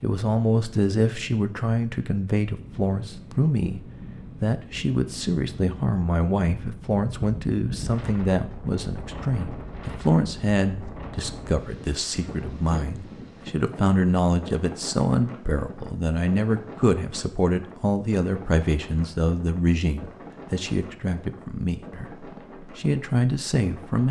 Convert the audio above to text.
It was almost as if she were trying to convey to Florence through me that she would seriously harm my wife if Florence went to something that was an extreme. If Florence had discovered this secret of mine, I should have found her knowledge of it so unbearable that I never could have supported all the other privations of the regime that she extracted from me. She had tried to save from